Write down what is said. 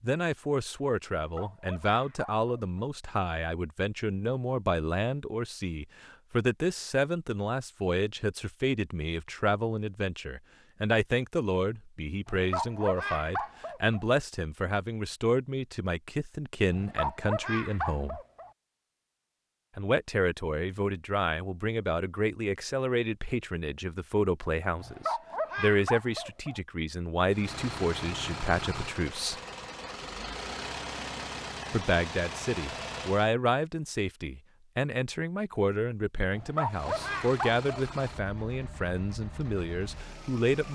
Then I forswore travel, and vowed to Allah the Most High I would venture no more by land or sea, for that this 7th and last voyage had surfeited me of travel and adventure, and I thank the Lord, be he praised and glorified, and blessed him for having restored me to my kith and kin and country and home. And wet territory voted dry will bring about a greatly accelerated patronage of the photoplay houses. There is every strategic reason why these two forces should patch up a truce. For Baghdad City, where I arrived in safety, and entering my quarter and repairing to my house, foregathered with my family and friends and familiars, who laid up